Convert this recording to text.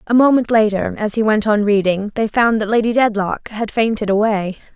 A moment later, as he went on reading, they found that Lady Dedlock had fainted away.